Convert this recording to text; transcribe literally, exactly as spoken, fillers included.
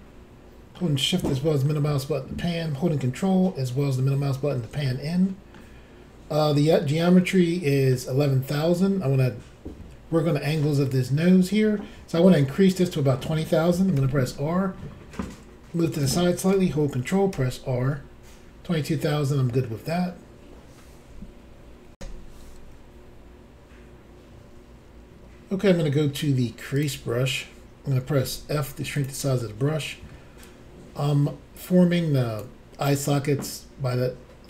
Holding shift as well as the middle mouse button to pan. Holding control as well as the middle mouse button to pan in. Uh, the geometry is eleven thousand. I want to work on the angles of this nose here. So I want to increase this to about twenty thousand. I'm going to press R. Move to the side slightly. Hold control. Press R. twenty-two thousand. I'm good with that. Okay, I'm going to go to the crease brush. I'm going to press F to shrink the size of the brush. I'm forming the eye sockets by the